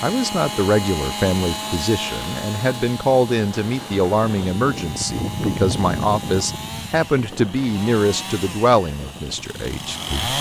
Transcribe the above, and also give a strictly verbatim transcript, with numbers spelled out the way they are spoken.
I was not the regular family physician and had been called in to meet the alarming emergency because my office happened to be nearest to the dwelling of Mister H.